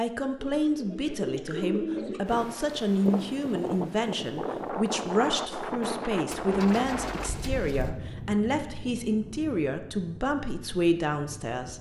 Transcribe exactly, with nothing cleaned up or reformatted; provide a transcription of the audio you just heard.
I complained bitterly to him about such an inhuman invention which rushed through space with a man's exterior and left his interior to bump its way downstairs.